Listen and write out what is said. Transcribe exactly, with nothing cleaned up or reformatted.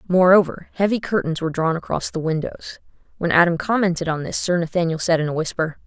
Moreover, heavy curtains were drawn across the windows. When Adam commented on this, Sir Nathaniel said in a whisper,